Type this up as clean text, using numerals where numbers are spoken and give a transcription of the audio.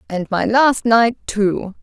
And my last night too.